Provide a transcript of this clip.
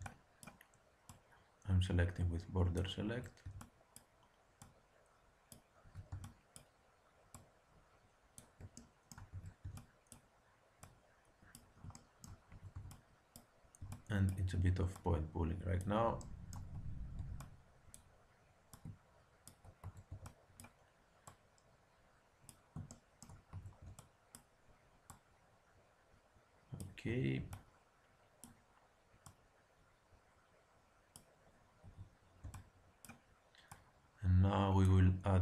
I'm selecting with border select. And it's a bit of point pooling right now. Okay. And now we will add